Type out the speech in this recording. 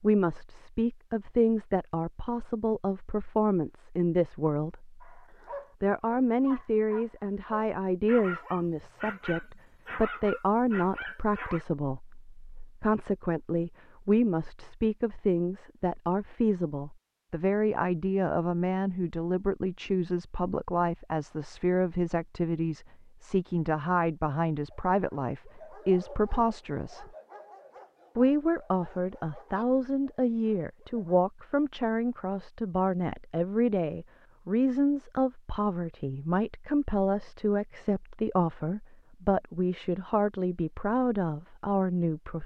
We must speak of things that are possible of performance in this world. There are many theories and high ideas on this subject, but they are not practicable. Consequently, we must speak of things that are feasible. The very idea of a man who deliberately chooses public life as the sphere of his activities, seeking to hide behind his private life, is preposterous. We were offered $1,000 a year to walk from Charing Cross to Barnet every day. Reasons of poverty might compel us to accept the offer, but we should hardly be proud of our new profession.